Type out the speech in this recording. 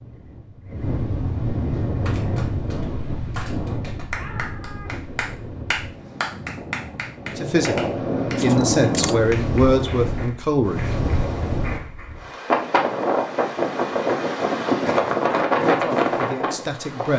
Metaphysical, in the sense wherein Wordsworth and Coleridge take off the ecstatic breath